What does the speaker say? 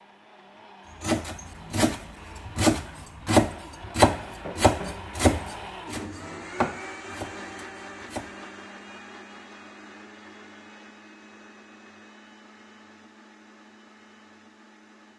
(no speech)